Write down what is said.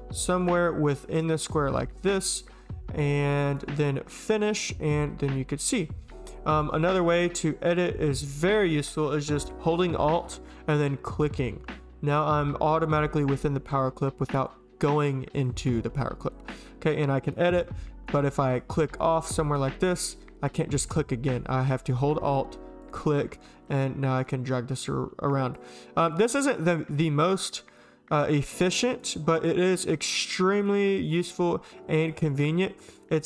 somewhere within the square like this, and then finish, and then you could see. Another way to edit is very useful, is just holding Alt and then clicking. Now I'm automatically within the power clip without going into the power clip. Okay, and I can edit, but if I click off somewhere like this, I can't just click again. I have to hold Alt, click, and now I can drag this around. This isn't the most efficient, but it is extremely useful and convenient.